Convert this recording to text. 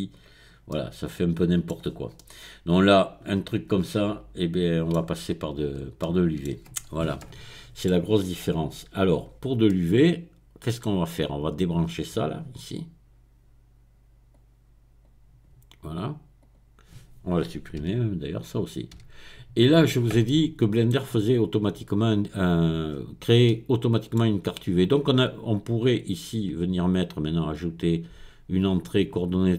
Voilà, ça fait un peu n'importe quoi. Donc là, un truc comme ça, eh bien, on va passer par de l'UV. Voilà, c'est la grosse différence. Alors, pour de l'UV, qu'est-ce qu'on va faire? On va débrancher ça, là, ici. Voilà. On va le supprimer, d'ailleurs, ça aussi. Et là, je vous ai dit que Blender faisait automatiquement, créer automatiquement une carte UV. Donc, on pourrait ici venir mettre, maintenant, ajouter une entrée coordonnée